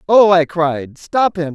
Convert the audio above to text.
Oh, I cried. Stop him!